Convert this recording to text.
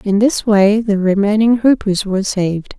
In this way, the remaining hoopoes were saved.